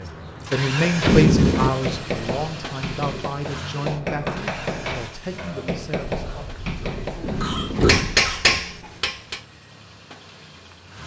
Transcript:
They remained waiting hours for a long time without either joining Bethany or taking the service of comforting food.